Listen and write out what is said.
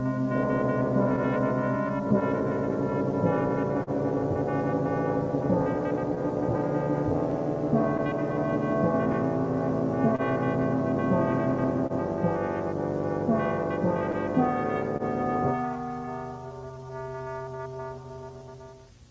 (no speech)